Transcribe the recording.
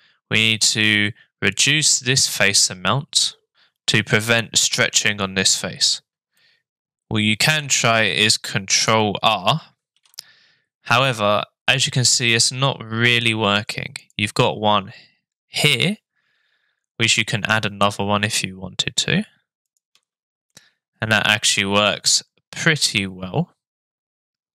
we need to reduce this face amount to prevent stretching on this face. What you can try is Control R. However, as you can see, it's not really working. You've got one here, which you can add another one if you wanted to. And that actually works pretty well.